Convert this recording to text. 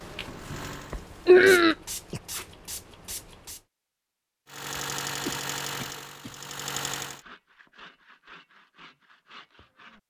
(no speech)